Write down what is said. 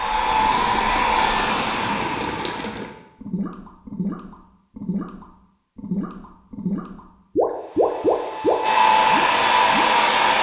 (no speech)